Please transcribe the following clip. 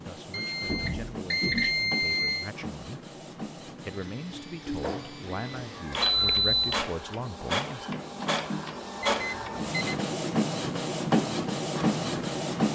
thus much for the general opinion in favor of matrimony. It remains to be told why my views were directed towards Longbourn instead.